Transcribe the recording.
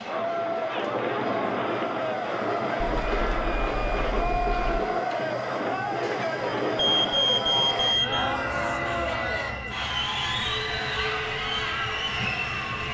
(no speech)